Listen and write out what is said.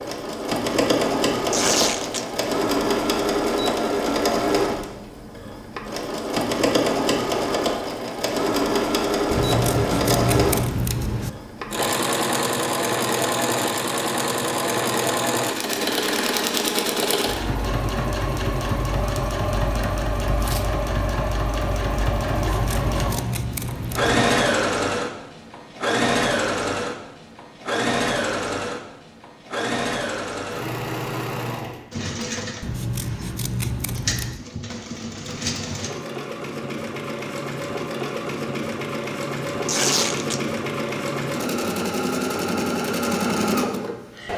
(no speech)